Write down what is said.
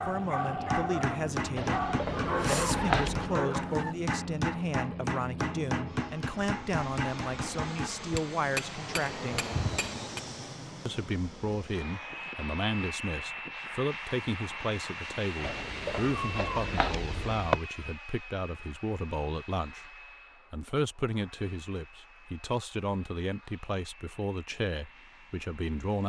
For a moment, the leader hesitated. Then his fingers closed over the extended hand of Ronicky Doon and clamped down on them like so many steel wires contracting. Had been brought in and the man dismissed. Philip, taking his place at the table, drew from his buttonhole the flour which he had picked out of his water bowl at lunch, and first putting it to his lips, he tossed it on to the empty place before the chair which had been drawn